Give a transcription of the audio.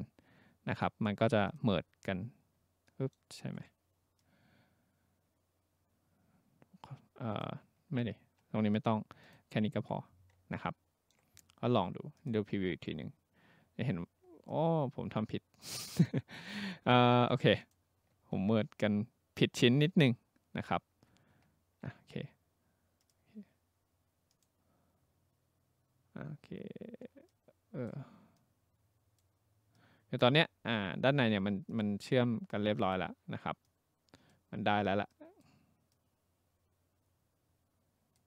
นะครับมันก็จะเมิร์จกันใช่ไหมไม่ได้ตรงนี้ไม่ต้องแค่นี้ก็พอนะครับก็ลองดูพรีวิวอีกทีหนึ่งจะเห็นผมทำผิด โอเคผมเมิร์จกันผิดชิ้นนิดนึงนะครับโอเคตอนเนี้ยด้านในเนี่ยมันเชื่อมกันเรียบร้อยแล้วนะครับมันได้แล้วล่ะ